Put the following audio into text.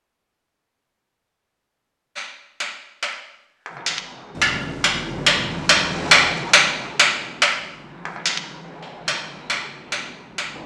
(no speech)